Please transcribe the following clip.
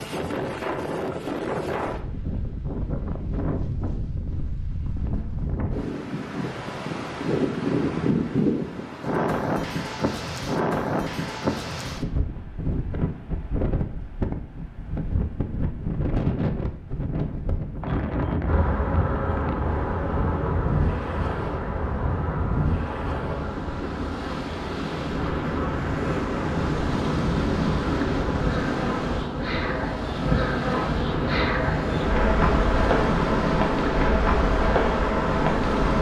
(no speech)